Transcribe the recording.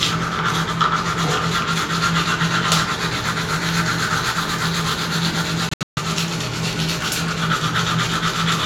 (no speech)